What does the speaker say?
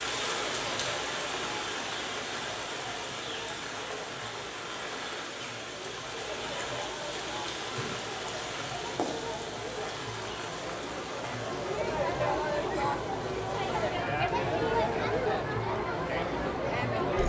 (no speech)